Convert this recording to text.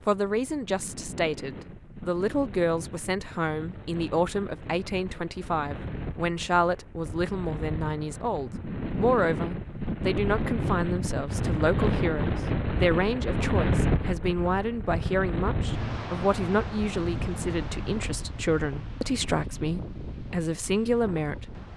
For the reason just stated, the little girls were sent home in the autumn of 1825, when Charlotte was little more than 9 years old. Moreover, they do not confine themselves to local heroes. Their range of choice has been widened by hearing much of what is not usually considered to interest children. It strikes me as of singular merit